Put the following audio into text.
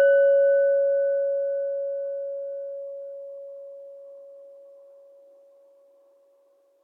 (no speech)